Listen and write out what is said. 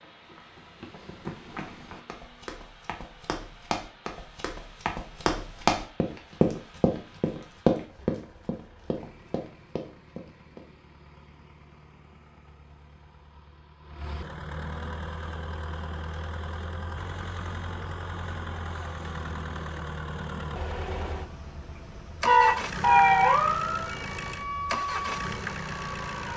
(no speech)